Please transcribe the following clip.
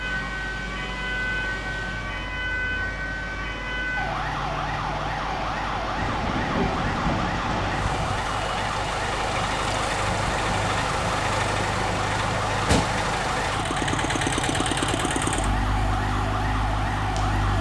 (no speech)